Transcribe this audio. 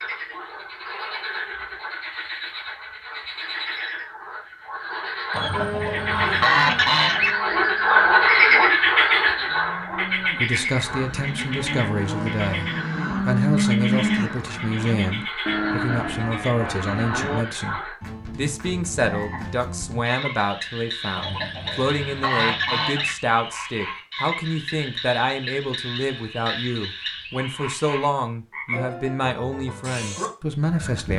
We discussed the attempts and discoveries of the day. Van Helsing is off to the British Museum, looking up some authorities on ancient medicine. This being settled, the ducks swam about till they found, floating in the lake, a good stout stick. How can you think that I am able to live without you, when for so long you have been my only friend? It was manifestly